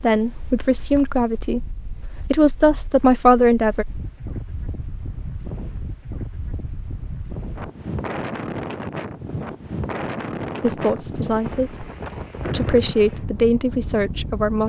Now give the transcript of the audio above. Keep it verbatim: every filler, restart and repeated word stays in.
Then, with resumed gravity, it was thus that my father endeavoured his thoughts delighted to appreciate the dainty research of our